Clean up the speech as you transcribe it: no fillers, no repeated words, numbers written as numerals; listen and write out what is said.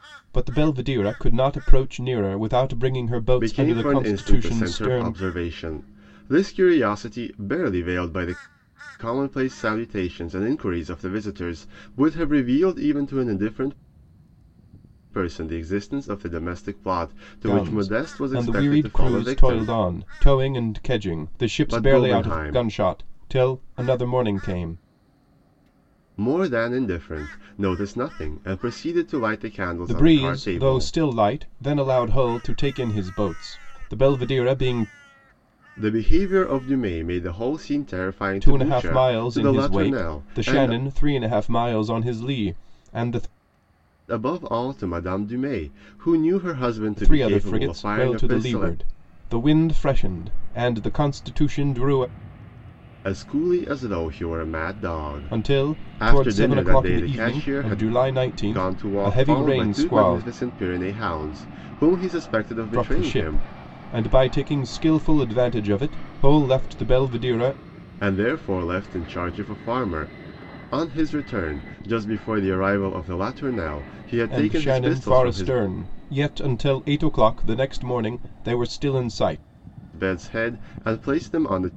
But the Belvidera could not approach nearer without bringing her boats under the Constitution's stern. Observation. This curiosity, barely veiled by the commonplace salutations and inquiries of the visitors, would have revealed even to an indifferent person the existence of the domestic plot to which Modeste was expected to follow victim. And the wearied crews toiled on, towing and kedging, the ships barely out of gunshot, till another morning came. More than indifferent, noticed nothing, and proceeded to light the candles on the card table. Though still light, then allowed Hull to take in his boats. The Belvidera being... The behavior of Dumais made the whole scene terrifying to 2.5 miles in his wake, the Shannon 3.5 miles on his lee, and the... above all to Madame Dumais, who knew her husband to be capable of firing a pistol. 3 other frigates well to the leeward. The wind freshened, and the Constitution drew as coolly as though he were a mad dog. Until, towards 7 o'clock in the evening of July 19th, a heavy rain squall magnificent Pyrenees hounds, whom he suspected of betraying him, and by taking skillful advantage of it, Hull left the Belvidera, and therefore left in charge of a farmer. On his return, just before the arrival of the La Tournelle, he had taken his pistols far astern. Yet until 8 o'clock the next morning they were still in sight. Bed's head, and placed them on the